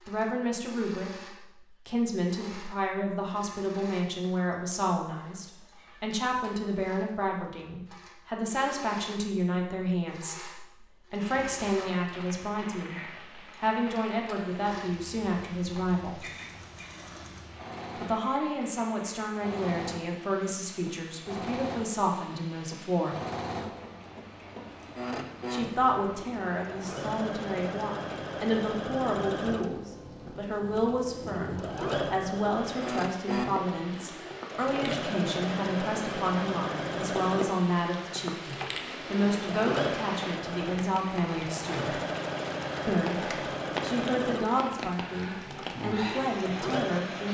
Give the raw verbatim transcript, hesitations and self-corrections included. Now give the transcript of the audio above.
The Reverend Mister Rubric, kinsman to the proprietor of the hospitable mansion where it was solemnized, and chaplain to the Baron of Bradwardine, had the satisfaction to unite their hands; and Frank Stanley acted as bridesman, having joined Edward with that view soon after his arrival. But the haughty and somewhat stern regularity of Fergus's features was beautifully softened in those of Flora. She thought with terror of the solitary walk, and of the horrible ghouls, but her will was firm, as well as her trust in Providence. Early education had impressed upon her mind, as well as on that of the chief, the most devoted attachment to the exiled family of Stuart. Third, she heard the dogs barking, and fled with terror